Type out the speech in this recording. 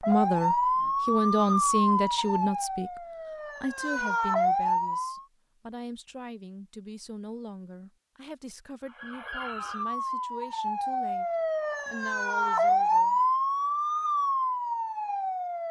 Mother, he went on, seeing that she would not speak, I too have been rebellious, but I am striving to be so no longer. I have discovered new powers in my situation too late, and now all is over.